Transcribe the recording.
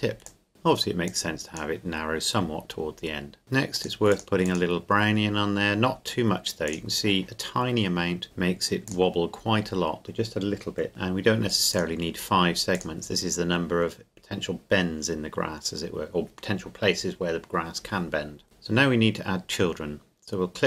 tip. Obviously it makes sense to have it narrow somewhat toward the end. Next, it's worth putting a little brownian on there, not too much though. You can see a tiny amount makes it wobble quite a lot, just a little bit, and we don't necessarily need 5 segments. This is the number of potential bends in the grass, as it were, or potential places where the grass can bend. So now we need to add children. So we'll click